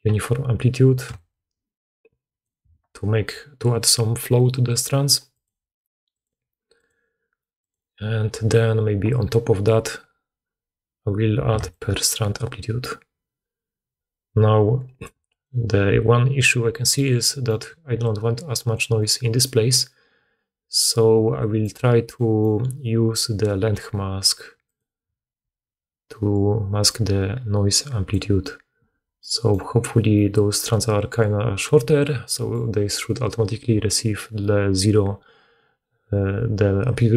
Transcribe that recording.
uniform amplitude to add some flow to the strands. And then maybe on top of that, I will add per strand amplitude. Now, the one issue I can see is that I don't want as much noise in this place. So I will try to use the length mask to mask the noise amplitude. So hopefully those strands are kind of shorter, so they should automatically receive the zero, the amplitude